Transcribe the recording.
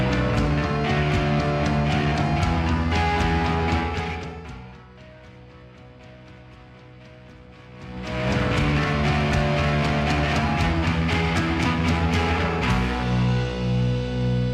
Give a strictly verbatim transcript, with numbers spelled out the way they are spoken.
(no speech)